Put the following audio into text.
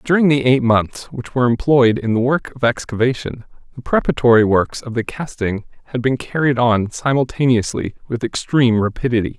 During the 8 months which were employed in the work of excavation, the preparatory works of the casting had been carried on simultaneously with extreme rapidity.